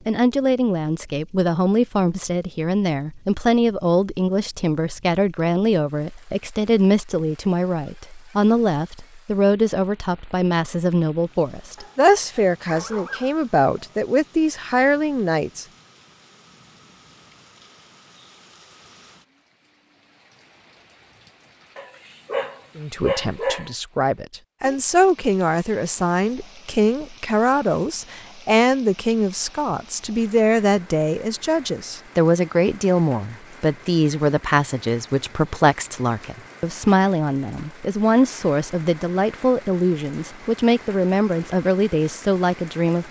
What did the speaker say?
an undulating landscape with a homely farmstead here and there, and plenty of old English timber scattered grandly over it, extended mistily to my right. On the left, the road is overtopped by masses of noble forest. Thus, fair cousin, it came about that with these hireling knights to attempt to describe it. And so King Arthur assigned King Carados and the King of Scots to be there that day as judges. There was a great deal more, but these were the passages which perplexed Larkin. Smiling on them is one source of the delightful illusions which make the remembrance of early days so like a dream of